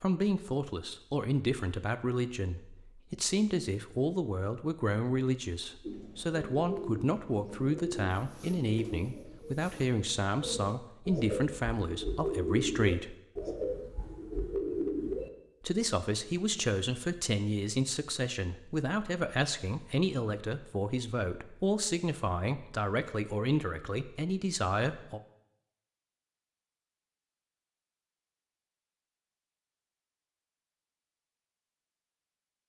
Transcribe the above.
from being thoughtless or indifferent about religion. It seemed as if all the world were growing religious, so that one could not walk through the town in an evening without hearing psalms sung in different families of every street. To this office he was chosen for 10 years in succession, without ever asking any elector for his vote, or signifying, directly or indirectly, any desire of